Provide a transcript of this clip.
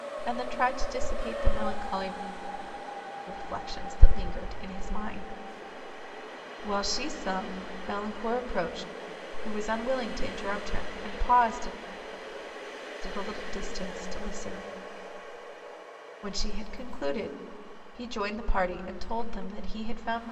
and then tried to dissipate the melancholy reflections that lingered in his mind. While she sung, Valancourt approached. He was unwilling to interrupt her, and paused at a little distance to listen. When she had concluded, he joined the party and told them that he had found